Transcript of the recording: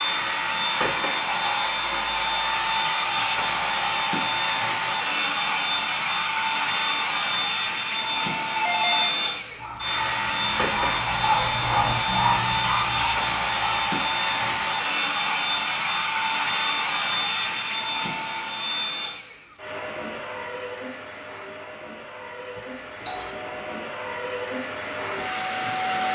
(no speech)